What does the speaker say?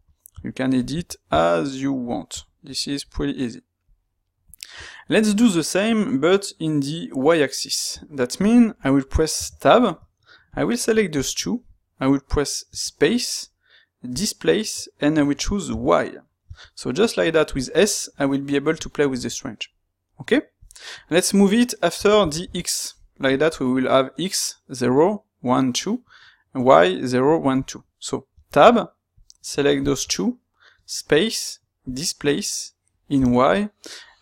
You can edit as you want. This is pretty easy. Let's do the same, but in the y-axis. That means I will press Tab, I will select those two, I will press Space, Displace, and I will choose Y. So just like that with S, I will be able to play with this range. Okay? Let's move it after the X. Like that we will have X, 0, 1, 2, and Y, 0, 1, 2. So, Tab, select those two, Space, Displace, in Y,